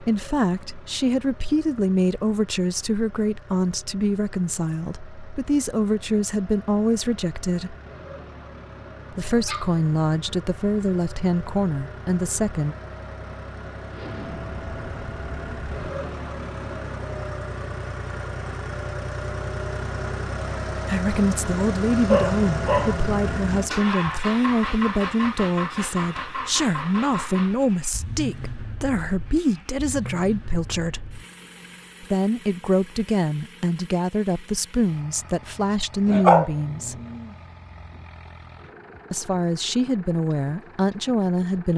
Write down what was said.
In fact, she had repeatedly made overtures to her great-aunt to be reconciled, but these overtures had been always rejected. The first coin lodged at the further left-hand corner, and the second "I reckon it's the old lady bedown," replied her husband, and throwing open the bedroom door, he said, "Sure enough, and no mistake. There her be, dead as a dried pilchard." Then it groped again, and gathered up the spoons that flashed in the moonbeams. As far as she had been aware, Aunt Joanna had been